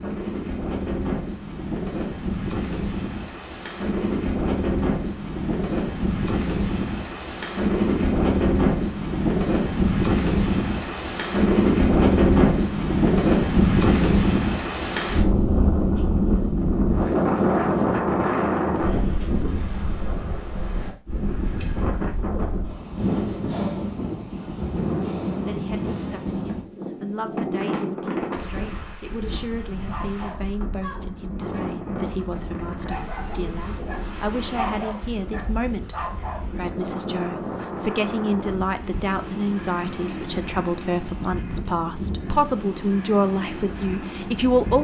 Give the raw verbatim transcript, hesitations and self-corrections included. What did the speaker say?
That he had been stuck in him, and love for Daisy would keep him straight, it would assuredly have been a vain boast in him to say that he was her master. Dear lad, I wish I had him here this moment," cried Missus Joe, forgetting in delight the doubts and anxieties which had troubled her for months past. "Possible to endure life with you, if you will